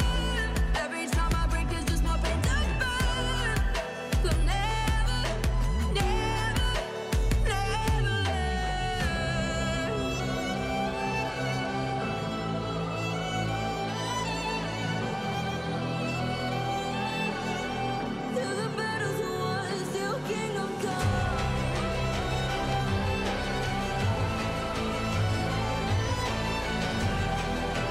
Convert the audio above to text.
Every time I break, there's just more pain to burn. So never, never, never till the battle's won, still kingdom come.